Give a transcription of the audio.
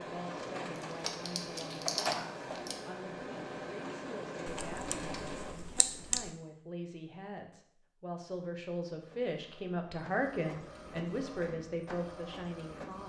Lazy heads, while silver shoals of fish came up to hearken and whispered as they broke the shining calm.